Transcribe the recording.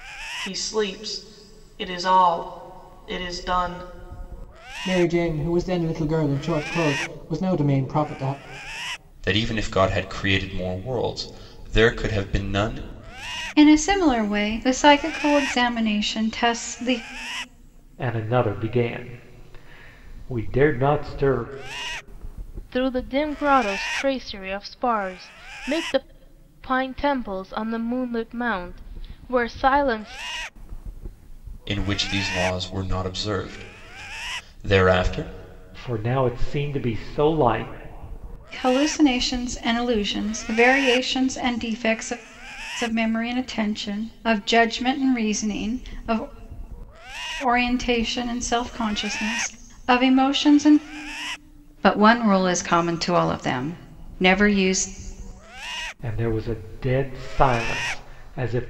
He sleeps. It is all. It is done. Mary Jane, who was then a little girl in short clothes, was now the main prophet that even if God had created more worlds, there could have been none. In a similar way, the psychical examination tests the... And another began. We dared not stir. Through the dim grotto's tracery of spars, make the pine temples on the moonlit mount, where silence... in which these laws were not observed. Thereafter, for now it seemed to be so light. Hallucinations and illusions, the variations and defects of memory and attention, of judgment and reasoning, of orientation and self-consciousness, of emotions and... But one rule is common to all of them. Never use... And there was a dead silence, as if